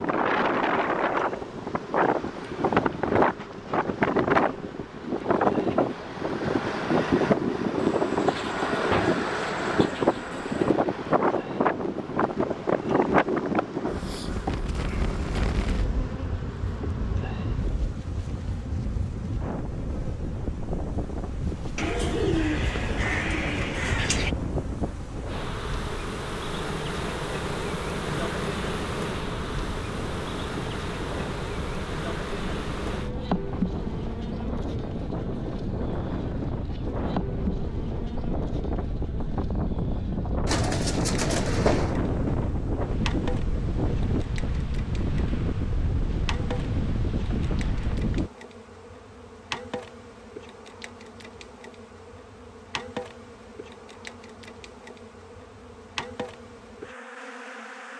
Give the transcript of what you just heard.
(no speech)